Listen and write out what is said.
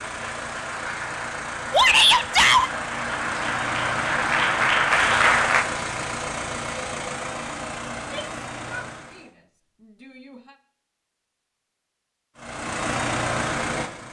What are you doing? Do you have...